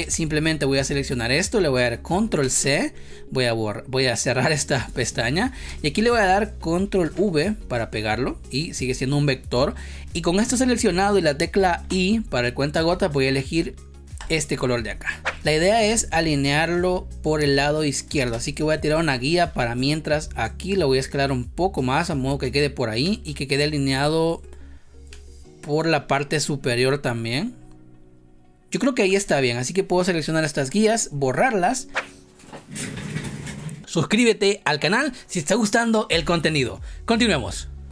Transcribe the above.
Simplemente voy a seleccionar esto, le voy a dar control C, voy a cerrar esta pestaña y aquí le voy a dar control V para pegarlo y sigue siendo un vector. Y con esto seleccionado y la tecla I para el cuentagotas voy a elegir este color de acá. La idea es alinearlo por el lado izquierdo, así que voy a tirar una guía para mientras. Aquí lo voy a escalar un poco más a modo que quede por ahí y que quede alineado por la parte superior también. Yo creo que ahí está bien, así que puedo seleccionar estas guías, borrarlas. Suscríbete al canal si te está gustando el contenido. Continuemos.